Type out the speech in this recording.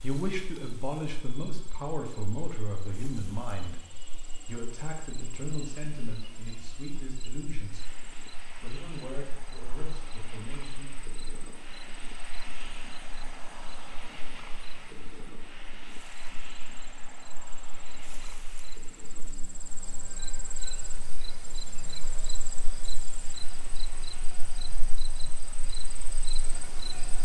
You wish to abolish the most powerful motor of the human mind. You attack the eternal sentiment in its sweetest illusions. With one word, you arrest the formation.